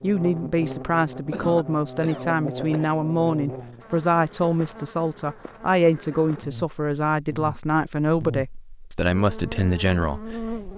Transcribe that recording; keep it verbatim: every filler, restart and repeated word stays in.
You needn't be surprised to be called most any time between now and morning, for as I told Mister Salter, I ain't a-going to suffer as I did last night for nobody. That I must attend the General.